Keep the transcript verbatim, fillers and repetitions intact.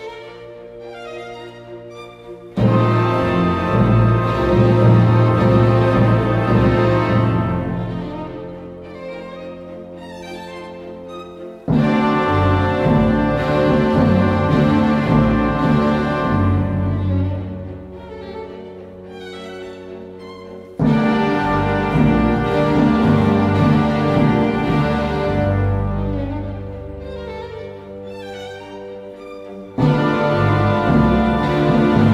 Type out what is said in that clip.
(no speech)